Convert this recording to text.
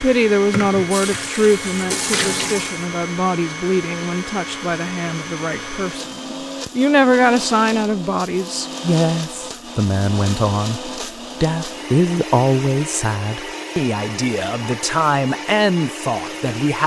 Pity there was not a word of truth in that superstition about bodies bleeding when touched by the hand of the right person. You never got a sign out of bodies. Yes, the man went on. Death is always sad. The idea of the time and thought that we have